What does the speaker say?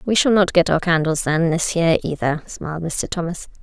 "We shall not get our candles then this year either," smiled Mr. Thomas.